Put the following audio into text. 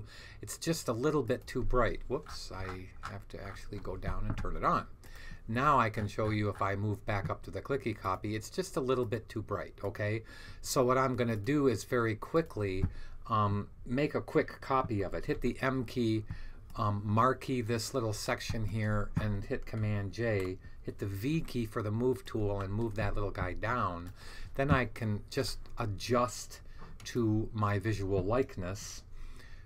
It's just a little bit too bright. Whoops, I have to actually go down and turn it on. Now I can show you if I move back up to the clicky copy, it's just a little bit too bright, okay? So what I'm going to do is very quickly make a quick copy of it. Hit the M key, marquee this little section here, and hit Command J. Hit the V key for the move tool and move that little guy down. Then I can just adjust to my visual likeness.